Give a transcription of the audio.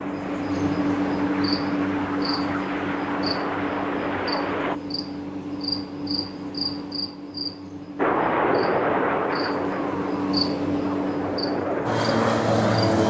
(no speech)